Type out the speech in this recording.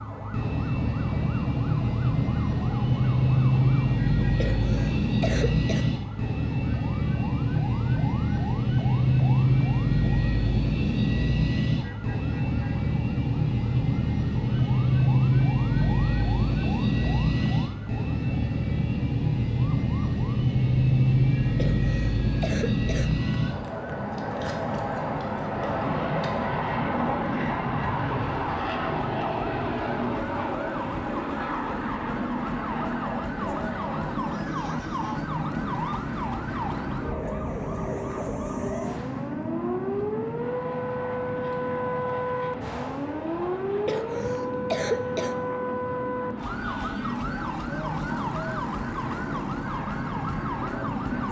(no speech)